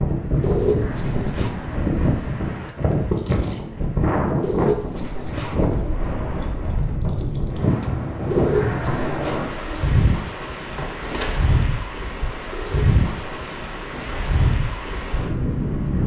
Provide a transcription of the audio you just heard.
(no speech)